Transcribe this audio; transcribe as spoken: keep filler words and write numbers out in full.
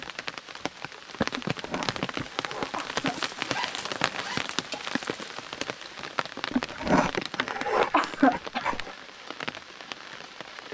(no speech)